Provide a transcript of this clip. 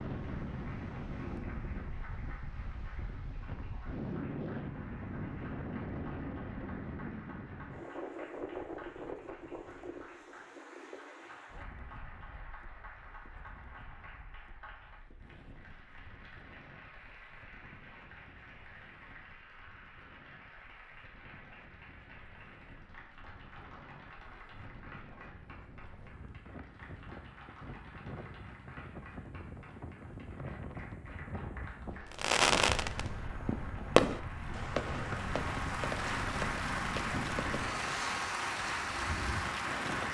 (no speech)